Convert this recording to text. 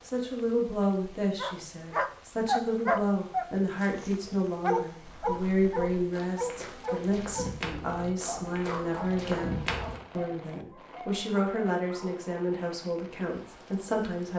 "Such a little blow with this," she said, "such a little blow, and the heart beats no longer, the weary brain rests, the lips and eyes smile never again." Then she wrote her letters and examined household accounts, and sometimes had